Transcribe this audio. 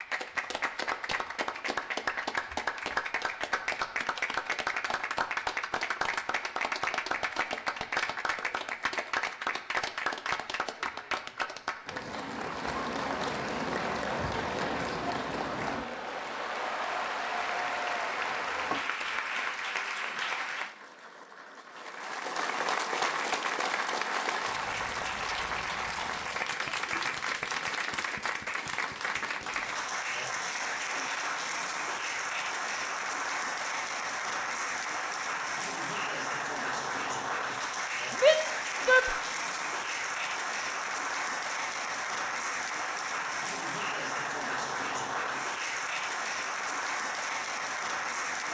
(no speech)